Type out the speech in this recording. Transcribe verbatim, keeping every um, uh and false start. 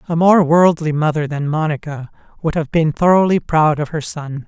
A more worldly mother than Monica would have been thoroughly proud of her son.